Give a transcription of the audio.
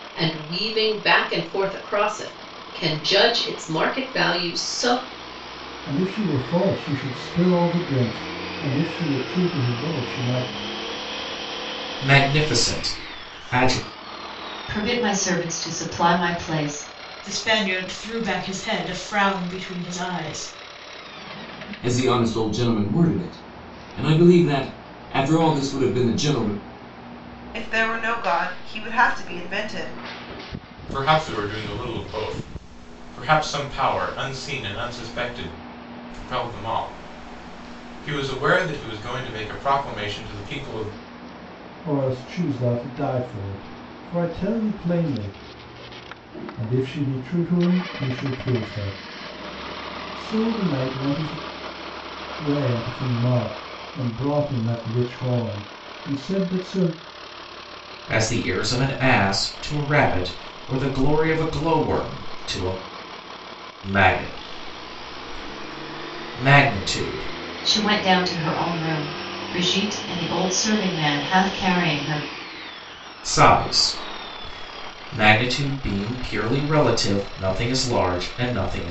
and weaving back and forth across it, can judge its market value so... And if she were false, she should spill all the drink, and if she were true to her word, she might... Magnificent. Adjective. Permit my servants to supply my place. The Spaniard threw back his head, a frown between his eyes. As the honest old gentleman worded it, and I believe that, after all, this would have been the gentleman... If there were no God, he would have to be invented. Perhaps we were doing a little of both. Perhaps some power, unseen and unsuspected, propelled them all. He was aware that he was going to make a proclamation to the people of... Or else choose thou to die for it. For I tell thee plainly, and if she be true to him, he shall prove her. So the knight went his way unto King Mark, and brought him that rich horn, and said that Sir... As the ears of an ass to a rabbit, or the glory of a glowworm to a maggot. Magnitude. She went down to her own room, Brigitte and the old serving man half carrying her. Size. Magnitude being purely relative, nothing is large and nothing